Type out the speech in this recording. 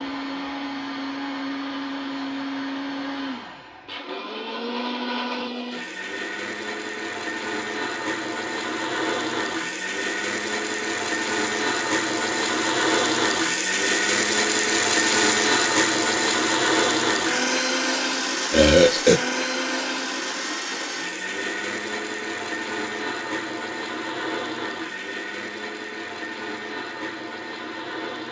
(no speech)